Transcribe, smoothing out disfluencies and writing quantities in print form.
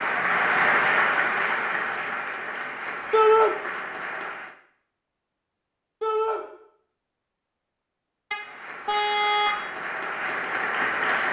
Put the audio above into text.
(no speech)